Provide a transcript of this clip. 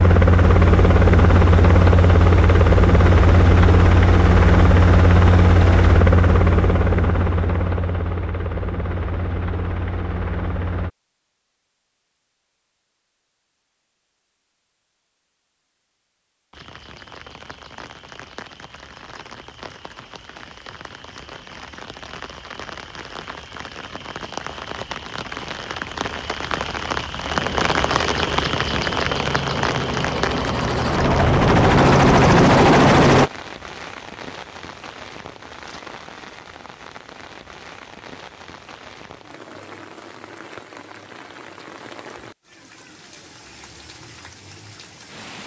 (no speech)